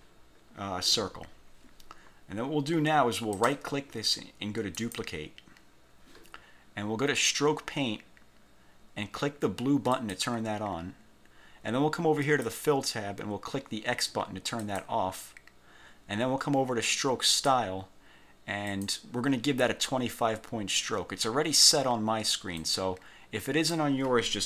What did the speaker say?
circle. And then what we'll do now is we'll right click this and go to duplicate. And we'll go to stroke paint and click the blue button to turn that on. And then we'll come over here to the fill tab and we'll click the X button to turn that off. And then we'll come over to stroke style and we're going to give that a 25-point stroke. It's already set on my screen, so if it isn't on yours, just